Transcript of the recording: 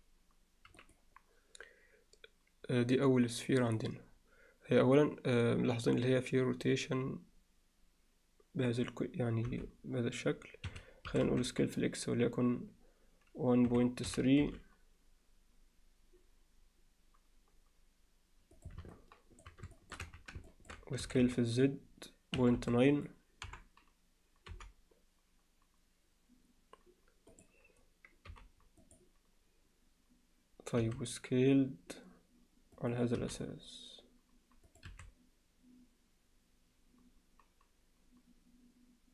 دي اول سفير عندنا. هي اولا ملاحظين اللي هي في روتيشن بهذا يعني بهذا الشكل. خلينا نقول سكيل في الاكس وليكن 1.3 وسكيل في الزد 0.9 طيب وسكيلد على هذا الأساس.